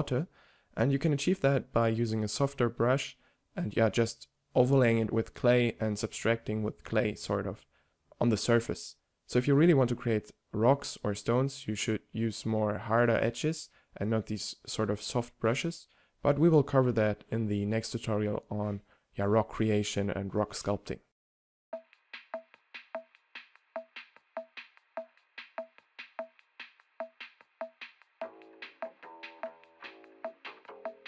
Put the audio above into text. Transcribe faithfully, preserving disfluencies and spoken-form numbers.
water. And you can achieve that by using a softer brush and yeah, just overlaying it with clay and subtracting with clay sort of on the surface. So if you really want to create rocks or stones, you should use more harder edges and not these sort of soft brushes. But we will cover that in the next tutorial on yeah, rock creation and rock sculpting.